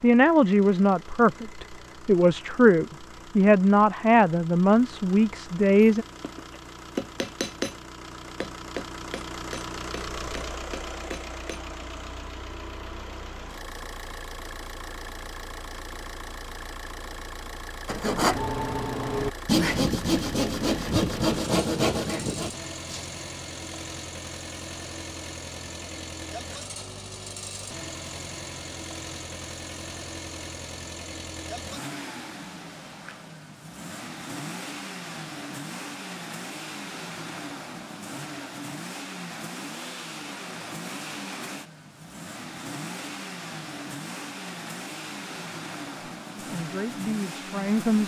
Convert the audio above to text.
The analogy was not perfect. It was true. He had not had the months, weeks, days, great beads sprang from his